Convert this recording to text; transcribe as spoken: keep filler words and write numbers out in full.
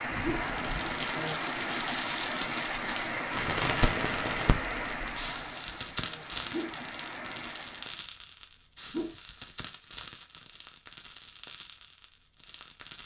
(no speech)